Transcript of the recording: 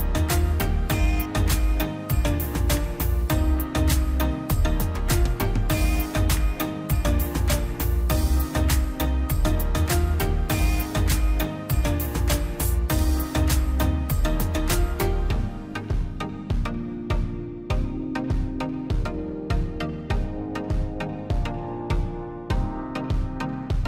(no speech)